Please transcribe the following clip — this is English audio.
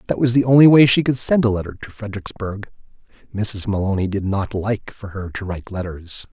That was the only way she could send a letter to Fredericksburg. Mrs. Maloney did not like for her to write letters.